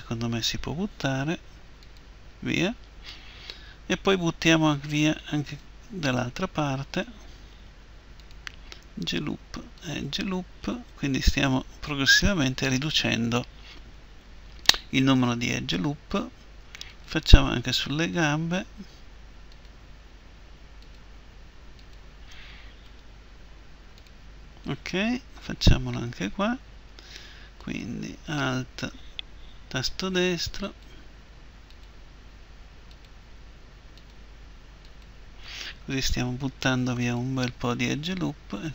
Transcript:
secondo me si può buttare via, e poi buttiamo via anche dall'altra parte edge loop, quindi stiamo progressivamente riducendo il numero di edge loop. Facciamo anche sulle gambe, ok, facciamolo anche qua, quindi alt tasto destro, così stiamo buttando via un bel po' di edge loop.